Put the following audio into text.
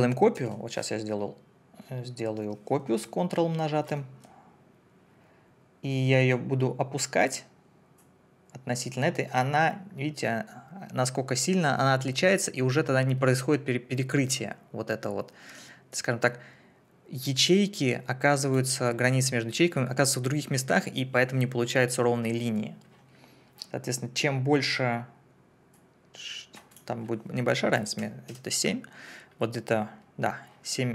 Делаем копию. Вот сейчас я сделаю копию с Ctrl нажатым. И я ее буду опускать относительно этой. Она, видите, насколько сильно она отличается, и уже тогда не происходит перекрытие. Вот это вот, скажем так, ячейки оказываются, границы между ячейками оказываются в других местах, и поэтому не получаются ровные линии. Соответственно, чем больше, там будет небольшая разница, где-то 7, вот где-то, да, 7